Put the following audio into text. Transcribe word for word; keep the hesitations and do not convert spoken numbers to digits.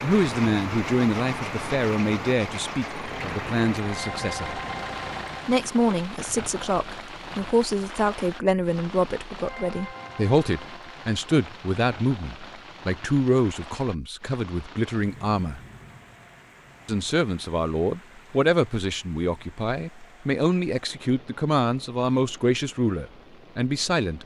Who is the man who during the life of the Pharaoh may dare to speak of the plans of his successor? Next morning, at six o'clock, the horses of Thalcave, Glenarvan and Robert were got ready. They halted and stood without movement, like two rows of columns covered with glittering armour. And servants of our Lord, whatever position we occupy, may only execute the commands of our most gracious ruler, and be silent